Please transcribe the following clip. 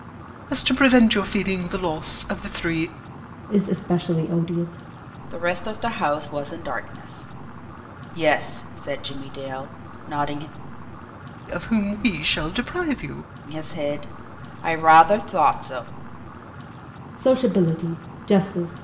as to prevent your feeling the loss of the three is especially odious. The rest of the house was in darkness. Yes, said Jimmie Dale, nodding. Of whom we shall deprive you. His head. I rather thought so. Sociability, justice,